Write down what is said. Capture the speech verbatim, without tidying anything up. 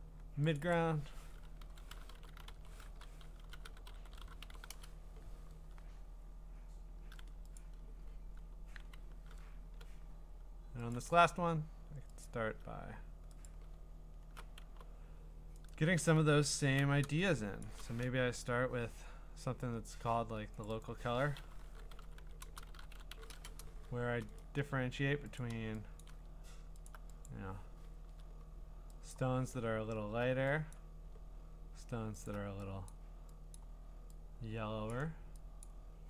Mid ground. And on this last one, I can start by getting some of those same ideas in. So maybe I start with something that's called like the local color, where I differentiate between, you know, stones that are a little lighter, stones that are a little yellower,